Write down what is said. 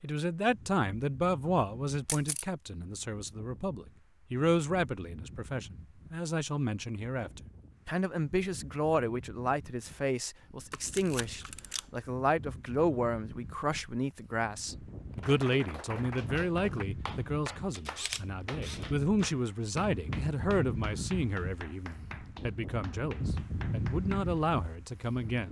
It was at that time that Bavois was appointed captain in the service of the Republic. He rose rapidly in his profession, as I shall mention hereafter. Kind of ambitious glory which lighted his face was extinguished, like a light of glowworms we crush beneath the grass. The good lady told me that very likely the girl's cousin, an abbé, with whom she was residing, had heard of my seeing her every evening, had become jealous, and would not allow her to come again.